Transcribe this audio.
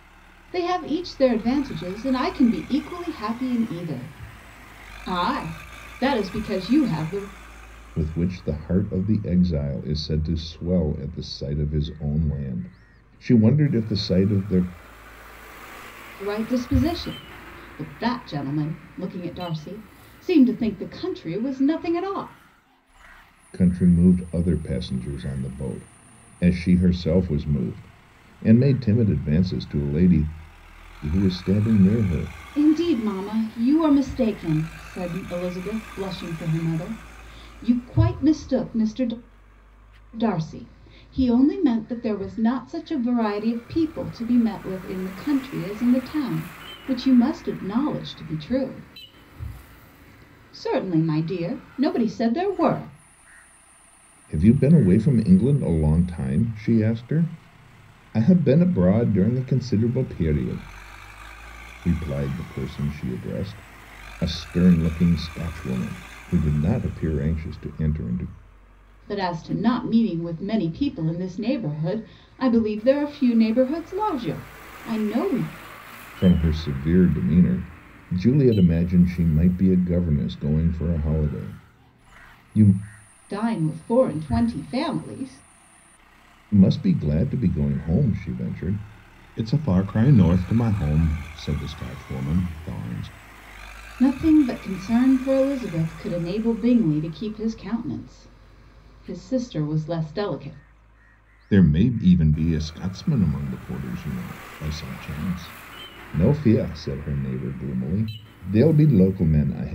They have each their advantages, and I can be equally happy in either. Aye, that is because you have the... With which the heart of the exile is said to swell at the sight of his own land. She wondered if the sight of their... right disposition. But that gentleman, looking at Darcy, seemed to think the country was nothing at all. Country moved other passengers on the boat, as she herself was moved, and made timid advances to a lady who was standing near her. Indeed, Mamma, you are mistaken, said Elizabeth, blushing for her mother. You quite mistook Mr. Darcy. He only meant that there was not such a variety of people to be met with in the country as in the town, which you must acknowledge to be true. Certainly, my dear. Nobody said there were. Have you been away from England a long time? She asked her. I have been abroad during a considerable period, replied the person she addressed, a stern-looking Scotchwoman who did not appear anxious to enter into. But as to not meeting with many people in this neighborhood, I believe there are few neighborhoods larger. I know. From her severe demeanor, Juliet imagined she might be a governess going for a holiday. You dine with 24 families. You must be glad to be going home, she ventured. It's a far cry north to my home, said the Scotchwoman, thawing. Nothing but concern for Elizabeth could enable Bingley to keep his countenance. His sister was less delicate. There may even be a Scotsman among the porters, you know, by some chance. No fear, said her neighbor gloomily. They'll be local men, I